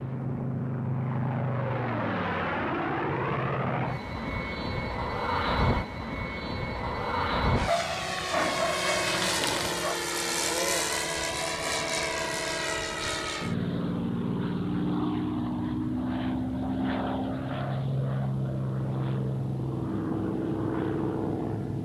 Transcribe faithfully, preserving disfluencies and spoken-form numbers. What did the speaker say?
(no speech)